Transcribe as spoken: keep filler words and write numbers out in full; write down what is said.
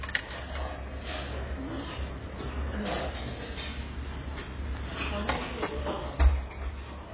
(no speech)